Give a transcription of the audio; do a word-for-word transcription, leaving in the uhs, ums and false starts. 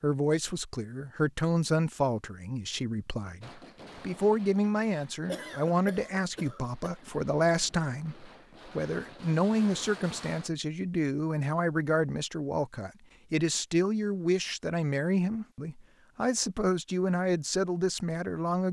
Her voice was clear, her tones unfaltering as she replied, "Before giving my answer, I wanted to ask you, Papa, for the last time, whether, knowing the circumstances as you do and how I regard Mister Walcott, it is still your wish that I marry him? I supposed you and I had settled this matter long ago."